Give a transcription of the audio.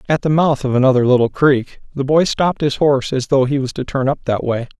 At the mouth of another little creek, the boy stopped his horse as though he was to turn up that way.